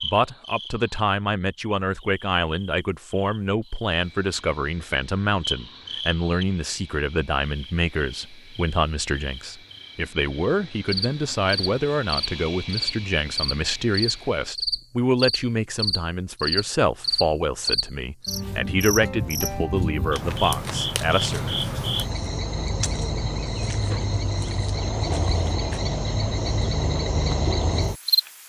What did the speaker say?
But up to the time I met you on Earthquake Island, I could form no plan for discovering Phantom Mountain and learning the secret of the Diamond Makers, went on Mr. Jenks. If they were, he could then decide whether or not to go with Mr. Jenks on the mysterious quest. We will let you make some diamonds for yourself, Falwell said to me, and he directed me to pull the lever of the box at a certain.